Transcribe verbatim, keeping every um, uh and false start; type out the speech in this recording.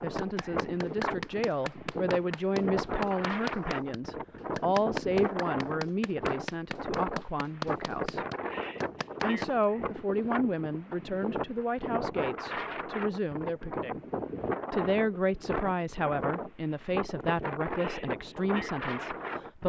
their sentences in the district jail, where they would join Miss Paul and her companions. All save one were immediately sent to Occoquan workhouse. And so the forty-one women returned to the White House gates to resume their picketing. To their great surprise, however, in the face of that reckless and extreme sentence,